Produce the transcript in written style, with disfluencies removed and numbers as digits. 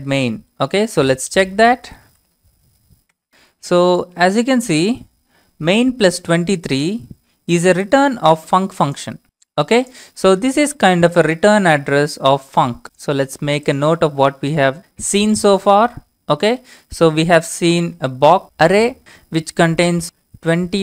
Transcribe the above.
main. Okay, so let's check that. So as you can see, main plus 23 is a return of func function. Okay, so this is kind of a return address of func. So let's make a note of what we have seen so far. Okay, so we have seen a box array which contains 20